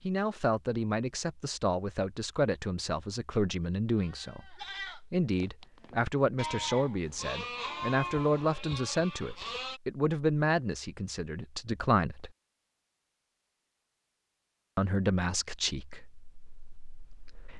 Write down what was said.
He now felt that he might accept the stall without discredit to himself as a clergyman in doing so. Indeed, after what Mr. Sorby had said, and after Lord Lufton's assent to it, it would have been madness, he considered, to decline it. On her damask cheek.